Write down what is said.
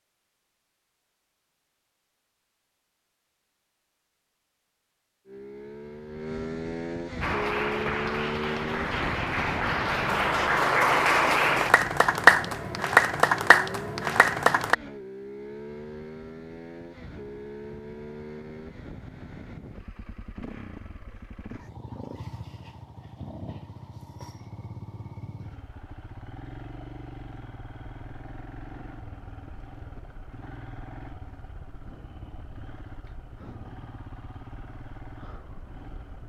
(no speech)